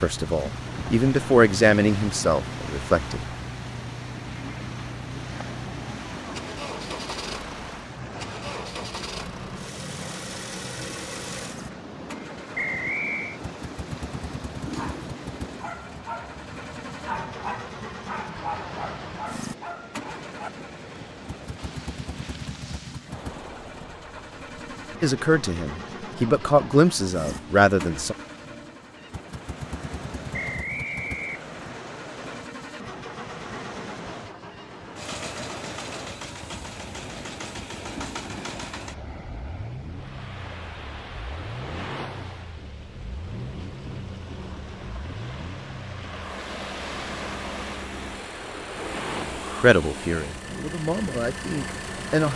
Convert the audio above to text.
First of all, even before examining himself and reflecting. Has occurred to him, he but caught glimpses of rather than saw. Incredible fury. With a mama, I think. And